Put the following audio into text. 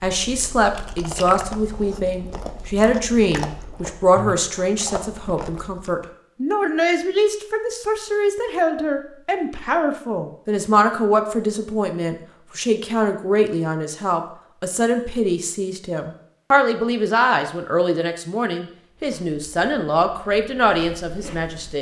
As she slept, exhausted with weeping, she had a dream which brought her a strange sense of hope and comfort. Lorna is released from the sorceries that held her, and powerful. Then as Monica wept for disappointment, for she had counted greatly on his help, a sudden pity seized him. Hardly believe his eyes when early the next morning his new son-in-law craved an audience of His Majesty.